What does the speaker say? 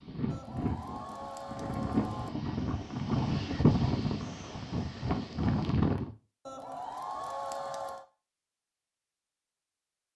(no speech)